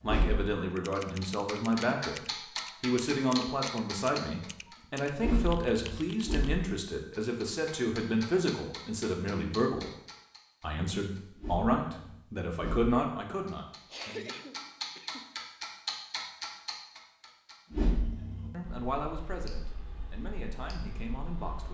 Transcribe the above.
Mike evidently regarded himself as my backer. He was sitting on the platform beside me, and I think felt as pleased and interested as if the set-to had been physical instead of merely verbal. I answered, all right, that if I could not, I could not. And while I was president, and many a time he came on and boxed with me.